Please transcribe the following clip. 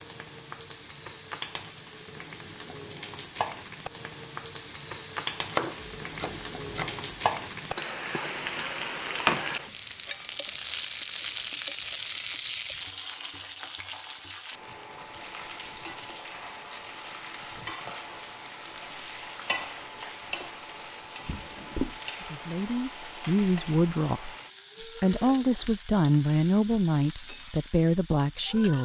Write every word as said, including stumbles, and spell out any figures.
Lady use wood raw. And all this was done by a noble knight that bare the black shield.